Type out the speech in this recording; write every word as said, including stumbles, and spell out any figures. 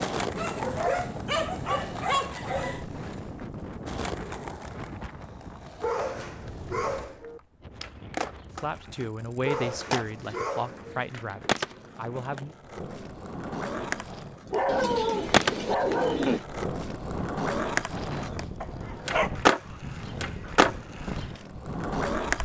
clapped too, and away they scurried like a flock of frightened rabbits. I will have